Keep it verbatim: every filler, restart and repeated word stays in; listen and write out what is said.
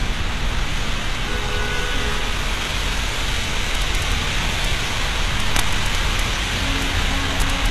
(no speech)